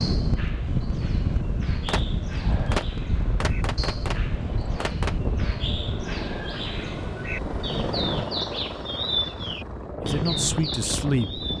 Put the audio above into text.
Is it not sweet to sleep